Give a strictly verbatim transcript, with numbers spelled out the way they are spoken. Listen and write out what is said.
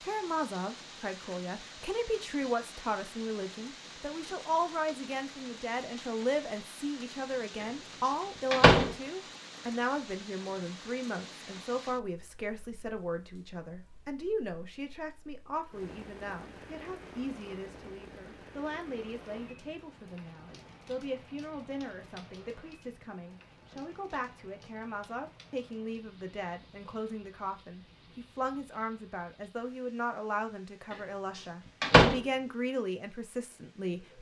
Karamazov, cried Kolya, can it be true what's taught us in religion, that we shall all rise again from the dead and shall live and see each other again, all, Ilia too? And now I've been here more than three months, and so far we have scarcely said a word to each other. And do you know, she attracts me awfully even now, yet how easy it is to leave her. The landlady is laying the table for them now. There'll be a funeral dinner or something. The priest is coming. Shall we go back to it, Karamazov? Taking leave of the dead and closing the coffin, he flung his arms about as though he would not allow them to cover Ilusha. He began greedily and persistently